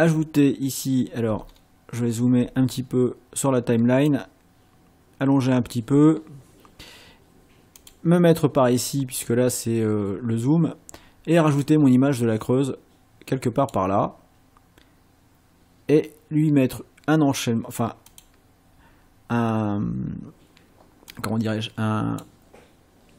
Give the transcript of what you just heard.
ajouter ici, alors je vais zoomer un petit peu sur la timeline, allonger un petit peu, me mettre par ici, puisque là c'est le zoom, et rajouter mon image de la Creuse quelque part par là, et lui mettre un enchaînement, enfin comment dirais-je,